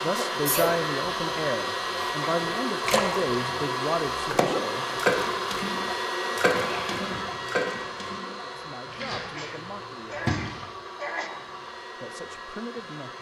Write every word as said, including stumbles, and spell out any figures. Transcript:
Thus, they die in the open air, and by the end of ten days, they've rotted sufficiently. It's my job to make a mockery of it. But such primitive methods